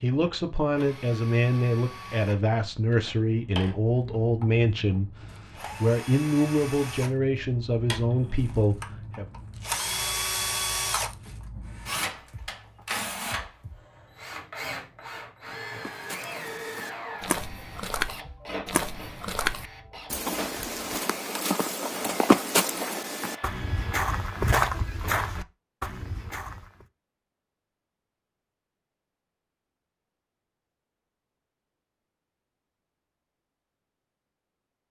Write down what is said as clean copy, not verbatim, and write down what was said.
He looks upon it as a man may look at a vast nursery in an old mansion where innumerable generations of his own people have